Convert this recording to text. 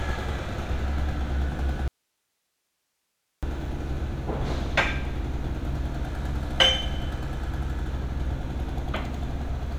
(no speech)